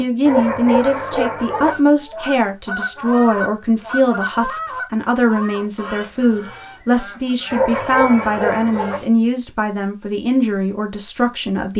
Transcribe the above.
New Guinea, the natives take the utmost care to destroy or conceal the husks and other remains of their food, lest these should be found by their enemies and used by them for the injury or destruction of the